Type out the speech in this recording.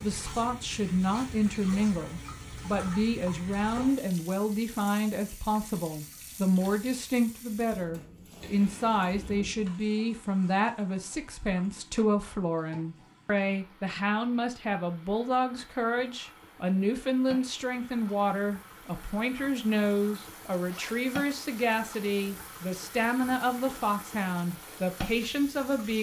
The spots should not intermingle, but be as round and well-defined as possible. The more distinct the better. In size, they should be from that of a sixpence to a florin. The hound must have a bulldog's courage, a Newfoundland's strength in water, a pointer's nose, a retriever's sagacity, the stamina of the foxhound, the patience of a beagle,